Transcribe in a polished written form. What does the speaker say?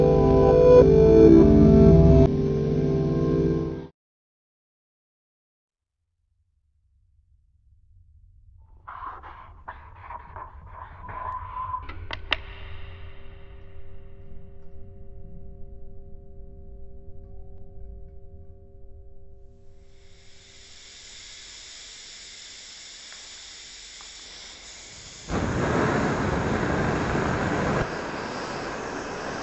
(no speech)